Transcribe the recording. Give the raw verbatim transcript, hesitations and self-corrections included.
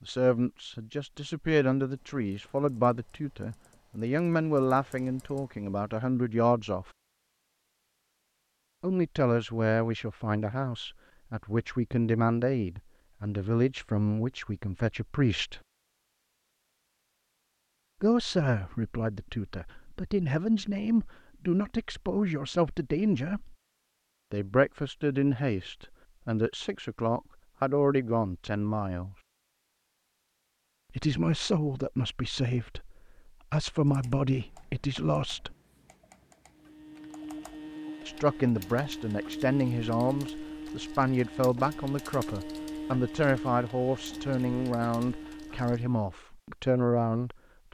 The servants had just disappeared under the trees, followed by the tutor, and the young men were laughing and talking about a hundred yards off. "Only tell us where we shall find a house at which we can demand aid, and a village from which we can fetch a priest." "Go, sir," replied the tutor, "but in heaven's name do not expose yourself to danger." They breakfasted in haste, and at six o'clock had already gone ten miles. "It is my soul that must be saved. As for my body, it is lost." Struck in the breast and extending his arms, the Spaniard fell back on the crupper, and the terrified horse, turning round, carried him off. Turn around